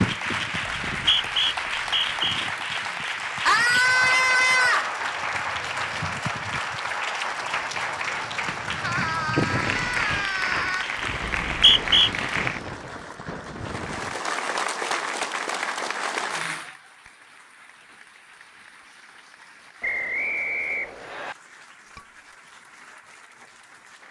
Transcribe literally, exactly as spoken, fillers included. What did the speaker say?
(no speech)